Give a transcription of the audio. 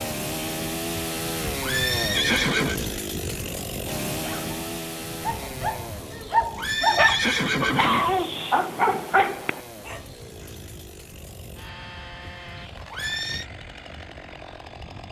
(no speech)